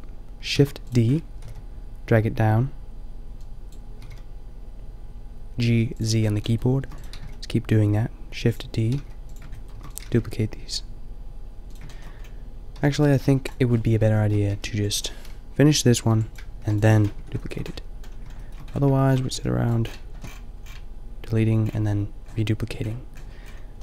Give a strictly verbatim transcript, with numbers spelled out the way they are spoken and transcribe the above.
Shift D, drag it down, G, Z on the keyboard. Let's keep doing that. Shift D, duplicate these. Actually, I think it would be a better idea to just finish this one and then duplicate it. Otherwise, we sit around deleting and then reduplicating.